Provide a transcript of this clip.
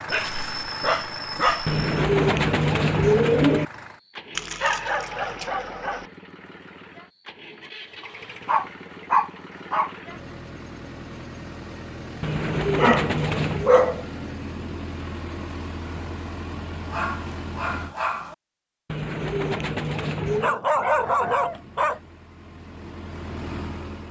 (no speech)